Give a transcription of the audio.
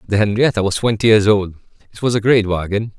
The Henrietta was 20 years old. It was a great wagon.